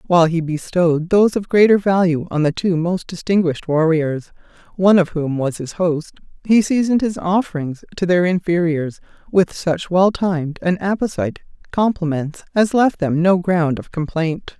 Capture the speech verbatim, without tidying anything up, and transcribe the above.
while he bestowed those of greater value on the two most distinguished warriors, one of whom was his host, he seasoned his offerings to their inferiors with such well-timed and apposite compliments as left them no ground of complaint.